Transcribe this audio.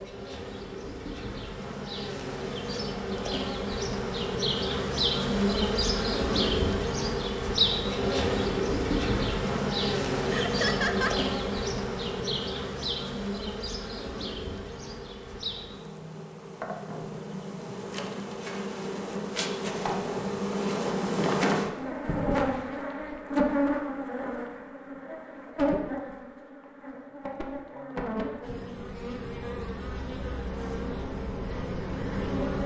(no speech)